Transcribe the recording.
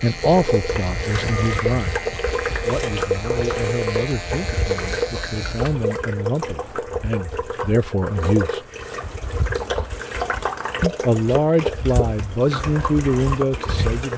An awful plot was in his mind. What was now what had mother think of him, which they found them unrumpled, and therefore unused. A large fly buzzed in through the window to say goodbye.